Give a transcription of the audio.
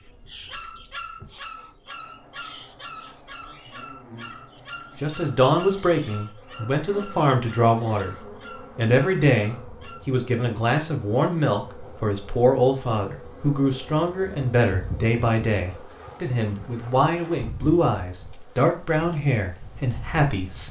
Just as dawn was breaking, he went to the farm to draw water, and every day he was given a glass of warm milk for his poor old father, who grew stronger and better day by day. Looked at him with wide awake blue eyes, dark brown hair, and happy,